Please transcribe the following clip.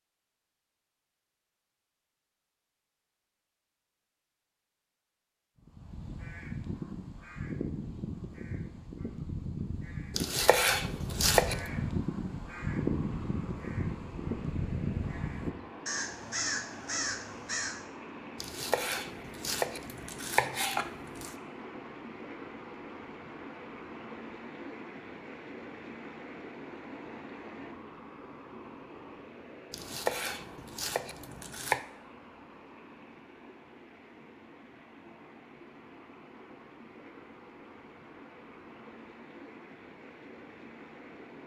(no speech)